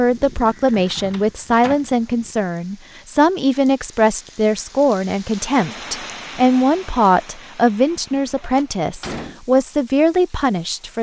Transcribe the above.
heard the proclamation with silence and concern. Some even expressed their scorn and contempt, and one pot, a vintner's apprentice, was severely punished for